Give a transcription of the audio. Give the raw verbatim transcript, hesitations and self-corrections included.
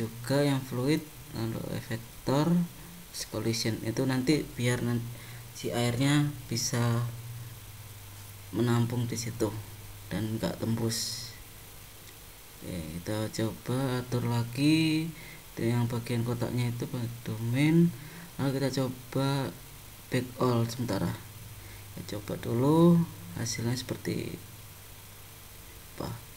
juga yang fluid, lalu efektor, collision itu nanti biar nanti si airnya bisa menampung di situ dan enggak tembus. Oke, kita coba atur lagi di yang bagian kotaknya itu domain, lalu kita coba back all sementara. Kita coba dulu hasilnya seperti apa.